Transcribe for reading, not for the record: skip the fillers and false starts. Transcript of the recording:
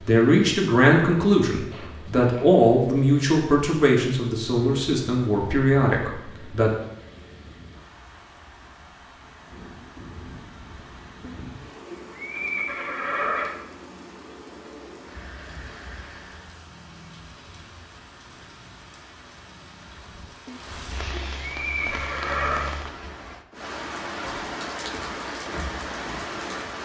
They reached a grand conclusion that all the mutual perturbations of the solar system were periodic, that